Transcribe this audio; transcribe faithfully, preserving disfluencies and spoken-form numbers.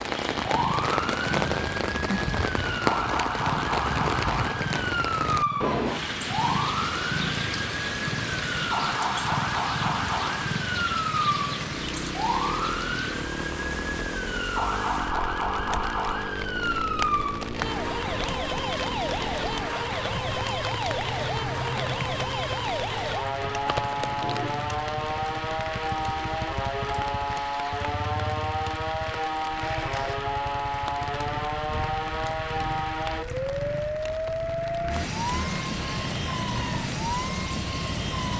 (no speech)